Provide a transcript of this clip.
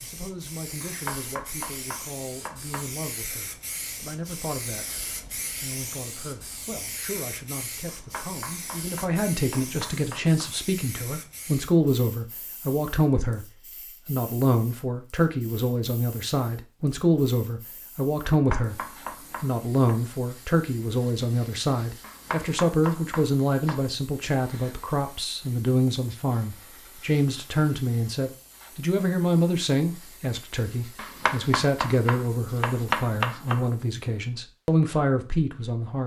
Suppose my condition was what people would call being in love with her. But I never thought of that. I only thought of her. Well, sure, I should not have kept the comb, even if I had taken it just to get a chance of speaking to her. When school was over, I walked home with her. Not alone, for Turkey was always on the other side. When school was over, I walked home with her. Not alone, for Turkey was always on the other side. After supper, which was enlivened by simple chat about the crops and the doings on the farm, James turned to me and said, "Did you ever hear my mother sing?" asked Turkey, as we sat together over her little fire on one of these occasions. The glowing fire of peat was on the hearth.